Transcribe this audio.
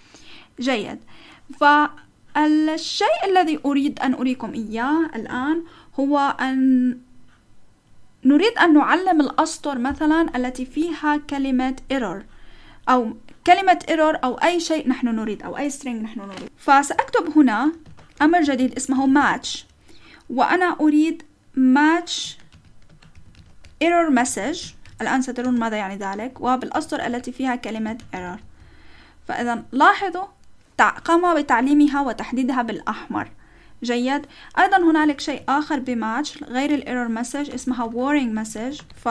جيد. فالشيء الذي أريد أن أريكم إياه الآن هو أن نريد أن نعلم الأسطر مثلا التي فيها كلمة error أو كلمة error أو أي شيء نحن نريد أو أي string نحن نريد. فسأكتب هنا أمر جديد اسمه match، وأنا أريد match error message. الآن سترون ماذا يعني ذلك، وبالأسطر التي فيها كلمة error. فإذا لاحظوا قام بتعليمها وتحديدها بالأحمر. جيد. أيضا هنالك شيء آخر بماتش غير الإيرور مسج اسمها warning message.